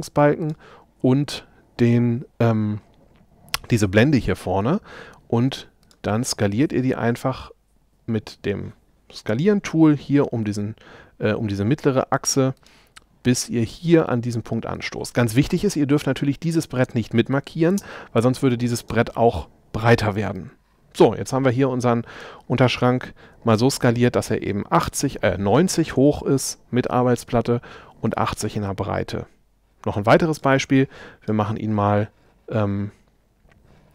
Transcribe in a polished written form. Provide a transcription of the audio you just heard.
Balken und diese Blende hier vorne und dann skaliert ihr die einfach mit dem Skalieren-Tool hier um diese mittlere Achse, bis ihr hier an diesem Punkt anstoßt. Ganz wichtig ist, ihr dürft natürlich dieses Brett nicht mitmarkieren, weil sonst würde dieses Brett auch breiter werden. So, jetzt haben wir hier unseren Unterschrank mal so skaliert, dass er eben 90 hoch ist mit Arbeitsplatte und 80 in der Breite. Noch ein weiteres Beispiel, wir machen ihn mal